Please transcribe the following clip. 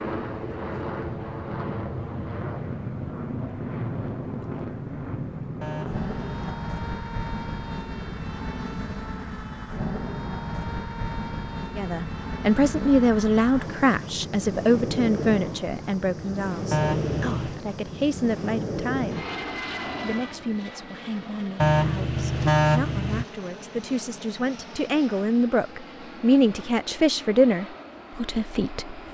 Together, and presently there was a loud crash as of overturned furniture and broken glass. Oh, that I could hasten the flight of time! The next few minutes will hang on me, perhaps. Not long afterwards, the two sisters went to angle in the brook, meaning to catch fish for dinner. What her feet!